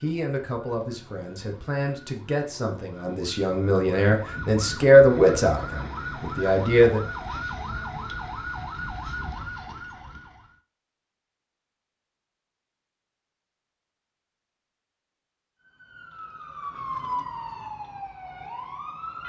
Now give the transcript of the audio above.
He and a couple of his friends had planned to get something on this young millionaire, then scare the wits out of him, with the idea that